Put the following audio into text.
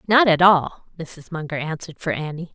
"Not at all," Mrs. Munger answered for Annie.